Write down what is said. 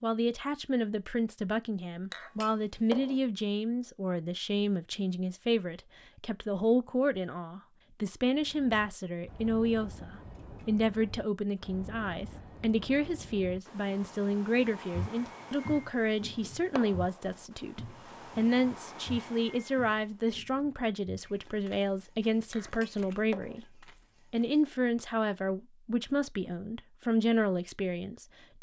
While the attachment of the Prince to Buckingham, while the timidity of James, or the shame of changing his favourite, kept the whole court in awe, the Spanish ambassador, Inoiosa, endeavoured to open the king's eyes, and to cure his fears by instilling greater fears into him. Of political courage he certainly was destitute, and thence chiefly is derived the strong prejudice which prevails against his personal bravery; an inference, however, which must be owned, from general experience, to